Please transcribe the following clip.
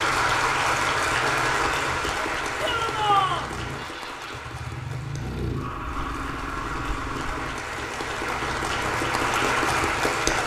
(no speech)